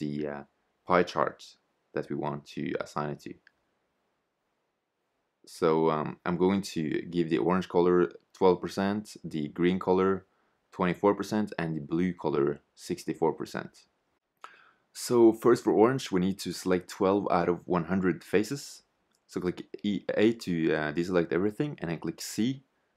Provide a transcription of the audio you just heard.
the pie chart that we want to assign it to. So I'm going to give the orange color 12%, the green color 24%, and the blue color 64%. So first for orange, we need to select 12 out of 100 faces. So click A to deselect everything, and then click C